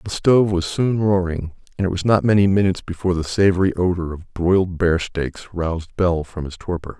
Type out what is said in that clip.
The stove was soon roaring, and it was not many minutes before the savory odor of broiled bear steaks roused Bell from his torpor.